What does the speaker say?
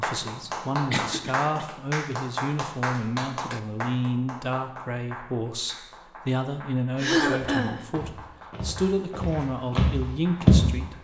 officers. One with a scarf over his uniform and mounted on a lean, dark grey horse. The other, in an overcoat and on foot, stood at the corner of Ilyinka Street